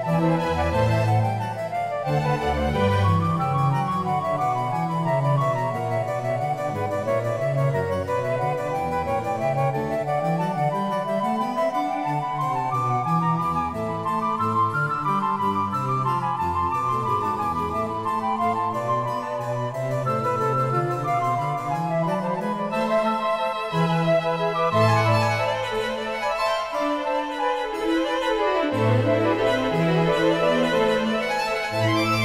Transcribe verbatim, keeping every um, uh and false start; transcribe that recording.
(no speech)